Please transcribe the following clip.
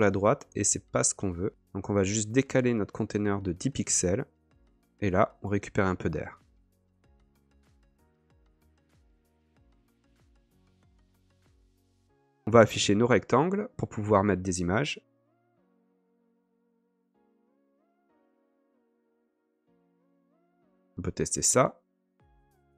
la droite et c'est pas ce qu'on veut. Donc on va juste décaler notre container de 10 pixels et là on récupère un peu d'air. On va afficher nos rectangles pour pouvoir mettre des images. On peut tester ça.